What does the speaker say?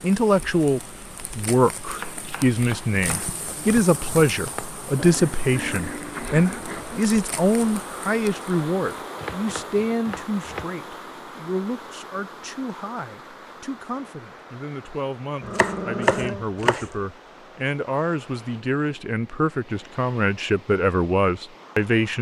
Intellectual work is misnamed. It is a pleasure, a dissipation, and is its own highest reward. You stand too straight. Your looks are too high, too confident. Within the 12 months, I became her worshipper, and ours was the dearest and perfectest comradeship that ever was. Privation